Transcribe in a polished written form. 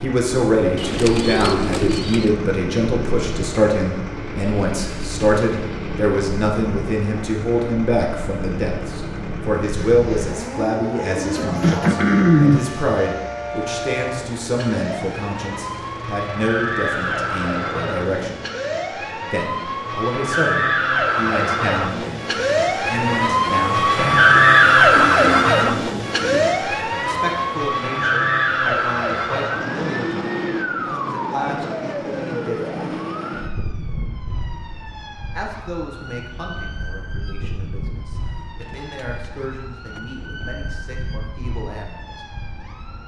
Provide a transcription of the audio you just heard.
He was so ready to go down that it needed but a gentle push to start him, and once started, there was nothing within him to hold him back from the depths, for his will was as flabby as his conscience, and his pride, which stands to some men for conscience, had no definite aim or direction. Then, all of a sudden, he went down, and went down. The spectacle of nature, our eye quite familiar with, becomes at last equally indifferent. As those who make hunting their recreation and business, if in their excursions they meet with many sick or feeble animals,